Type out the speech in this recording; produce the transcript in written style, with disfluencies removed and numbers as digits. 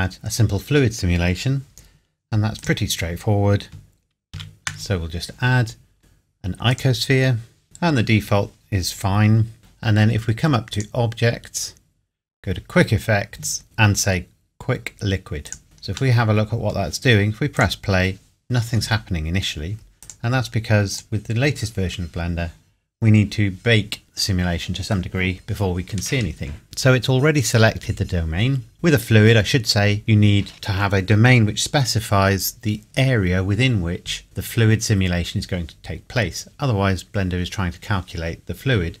add a simple fluid simulation, and that's pretty straightforward. So we'll just add an icosphere, and the default is fine. And then if we come up to Objects, go to Quick Effects and say Quick Liquid. So if we have a look at what that's doing, if we press play, nothing's happening initially. And that's because with the latest version of Blender, we need to bake the simulation to some degree before we can see anything. So it's already selected the domain. With a fluid, I should say, you need to have a domain which specifies the area within which the fluid simulation is going to take place. Otherwise, Blender is trying to calculate the fluid